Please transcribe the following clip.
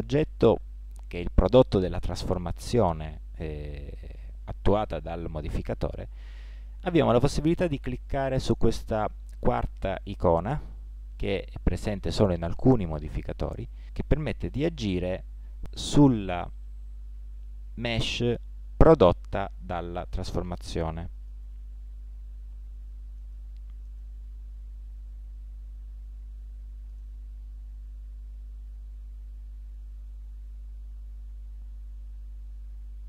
oggetto, che è il prodotto della trasformazione attuata dal modificatore, abbiamo la possibilità di cliccare su questa quarta icona, che è presente solo in alcuni modificatori, che permette di agire sulla mesh prodotta dalla trasformazione.